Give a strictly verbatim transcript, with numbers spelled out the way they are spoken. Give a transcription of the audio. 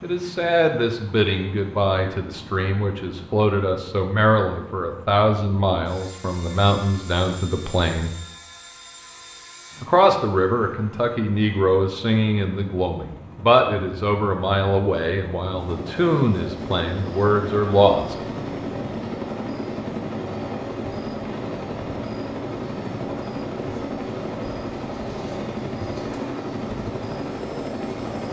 It is sad, this bidding good-bye to the stream which has floated us so merrily for a thousand miles from the mountains down to the plain. Across the river a Kentucky negro is singing in the gloaming, but it is over a mile away, and while the tune is playing the words are lost.